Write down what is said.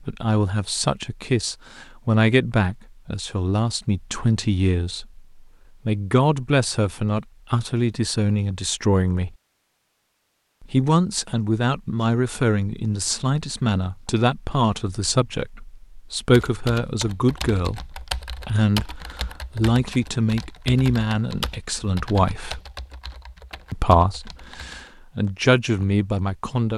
but I will have such a kiss when I get back as shall last me 20 years. May God bless her for not utterly disowning and destroying me. He once, and without my referring in the slightest manner to that part of the subject, spoke of her as a good girl, and likely to make any man an excellent wife. Past, and judge of me by my conduct